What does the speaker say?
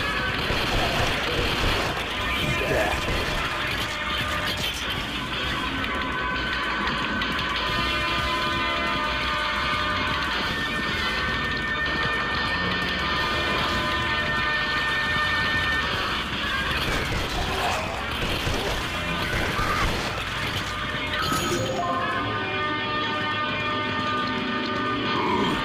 (no speech)